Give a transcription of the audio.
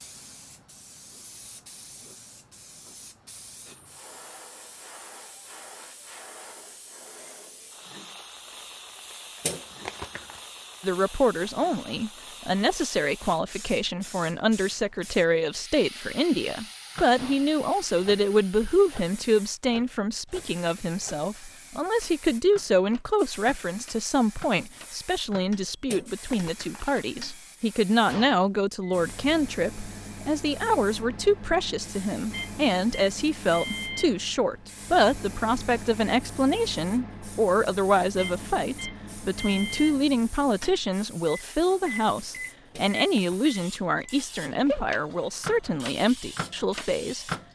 The reporters only, a necessary qualification for an Under-Secretary of State for India. But he knew also that it would behoove him to abstain from speaking of himself, unless he could do so in close reference to some point, specially in dispute between the two parties. He could not now go to Lord Cantrip, as the hours were too precious to him, and, as he felt, too short. But the prospect of an explanation, or otherwise of a fight, between two leading politicians will fill the House, and any allusion to our Eastern Empire will certainly empty. The phase